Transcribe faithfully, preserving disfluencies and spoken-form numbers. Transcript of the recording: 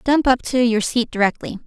Dump up to your seat directly.